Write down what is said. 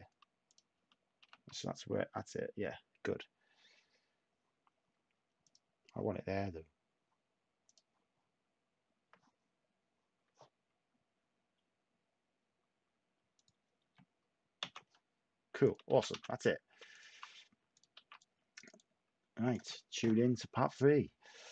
So that's it. Yeah, good. I want it there though. Cool, awesome, that's it. Right, tune in to part 3.